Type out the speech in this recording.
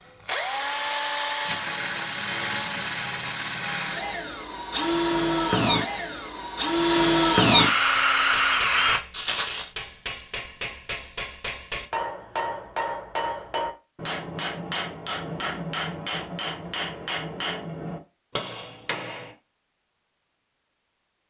(no speech)